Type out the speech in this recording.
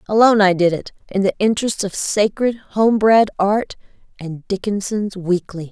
Alone I did it, in the interests of sacred, homebred art and Dickinson's Weekly.